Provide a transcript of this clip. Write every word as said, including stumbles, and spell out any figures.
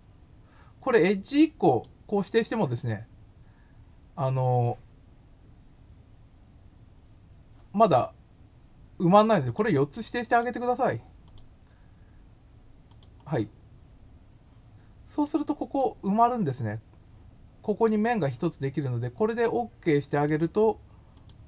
これエッジいっここう指定してもですね、あのまだ埋まんないので、これよっつ指定してあげてください。はい。そうするとここ埋まるんですね。ここに面がひとつできるので、これで OK してあげると